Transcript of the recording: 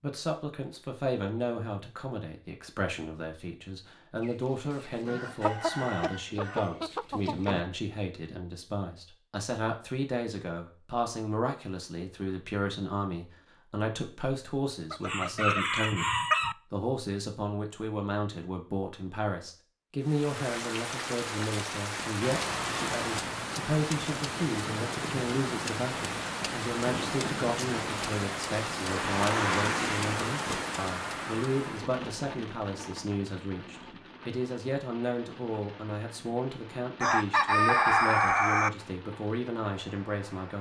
But supplicants for favour know how to accommodate the expression of their features, and the daughter of Henry IV smiled as she advanced to meet a man she hated and despised. I set out 3 days ago, passing miraculously through the Puritan army, and I took post horses with my servant Tony. The horses upon which we were mounted were bought in Paris. Give me your hand and let us go to the minister, and yet, she added, suppose he should refuse and that the king loses the battle. Has your majesty forgotten that the king expects a reply and waits in London? The Louvre is but the second palace this news has reached. It is as yet unknown to all, and I had sworn to the Count de Guiche to remit this matter to your majesty before even I should embrace my God.